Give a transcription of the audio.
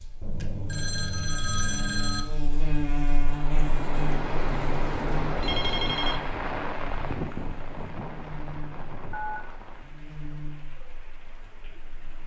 (no speech)